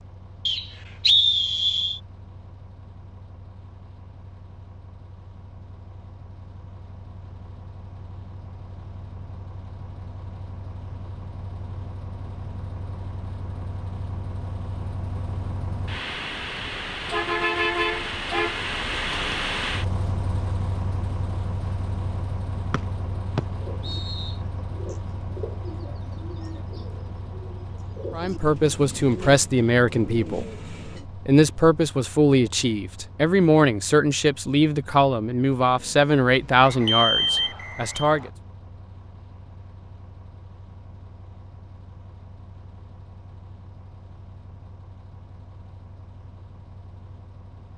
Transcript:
Prime purpose was to impress the American people, and this purpose was fully achieved. Every morning, certain ships leave the column and move off 7,000 or 8,000 yards as targets.